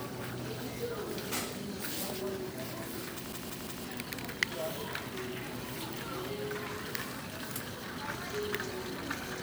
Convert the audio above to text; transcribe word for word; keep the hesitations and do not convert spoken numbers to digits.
(no speech)